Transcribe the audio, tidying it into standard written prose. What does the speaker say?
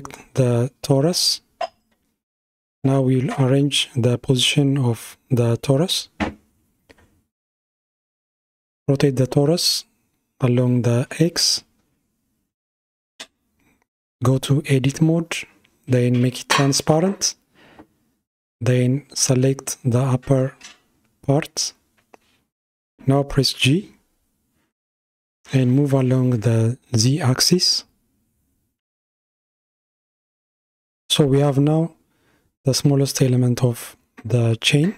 the torus. Now we'll arrange the position of the torus. Rotate the torus along the X. Go to edit mode, then make it transparent. Then select the upper part. Now press G and move along the Z axis. So we have now the smallest element of the chain.